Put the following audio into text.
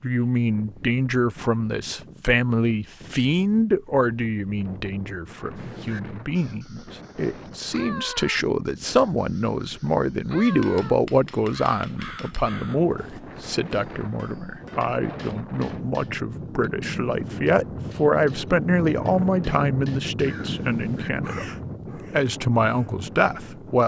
Do you mean danger from this family fiend, or do you mean danger from human beings? It seems to show that someone knows more than we do about what goes on upon the moor, said Dr. Mortimer. I don't know much of British life yet, for I've spent nearly all my time in the States and in Canada. As to my uncle's death, well,